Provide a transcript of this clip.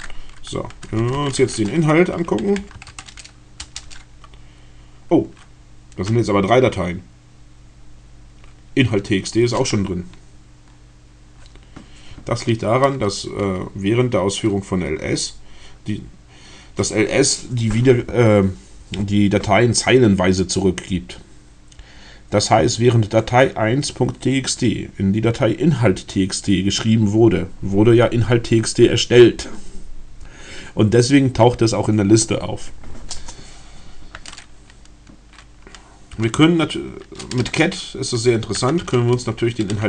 So, wenn wir uns jetzt den Inhalt angucken. Oh, das sind jetzt aber 3 Dateien. Inhalt.txt ist auch schon drin. Das liegt daran, dass während der Ausführung von ls das ls die Dateien zeilenweise zurückgibt. Das heißt, während Datei 1.txt in die Datei Inhalt.txt geschrieben wurde, wurde ja Inhalt.txt erstellt. Und deswegen taucht es auch in der Liste auf. Wir können mit cat, ist das sehr interessant, können wir uns natürlich den Inhalt